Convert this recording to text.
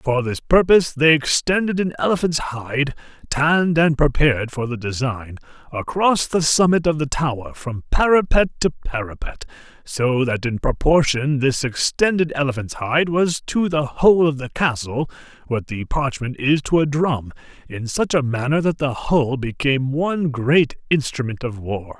For this purpose, they extended an elephant's hide, tanned and prepared for the design, across the summit of the tower from parapet to parapet, so that in proportion this extended elephant's hide was to the whole of the castle what the parchment is to a drum, in such a manner that the whole became one great instrument of war.